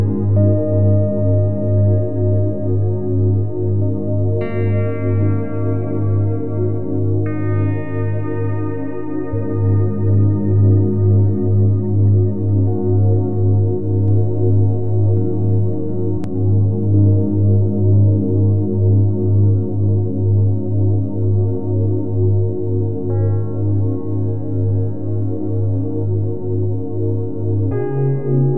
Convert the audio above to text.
(no speech)